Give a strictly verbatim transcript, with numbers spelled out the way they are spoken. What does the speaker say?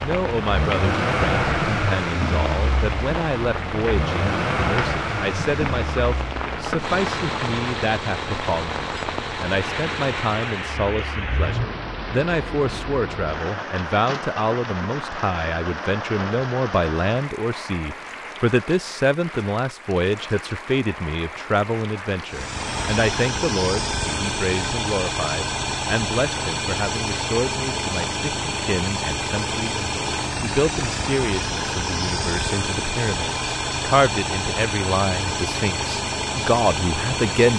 Know, O my brothers and friends and companions all, that when I left voyaging with the nurses, I said in myself, Suffice with me that hath befallen me, and I spent my time in solace and pleasure. Then I forswore travel, and vowed to Allah the Most High I would venture no more by land or sea, for that this seventh and last voyage had surfeited me of travel and adventure. And I thank the Lord, be he praised and glorified, and blessed him for having restored me to my fifty kin and country and home. He built the mysteriousness of the universe into the pyramids, carved it into every line of the Sphinx. God, who hath again